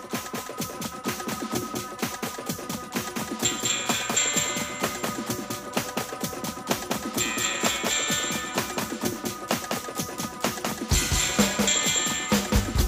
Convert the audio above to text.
(no speech)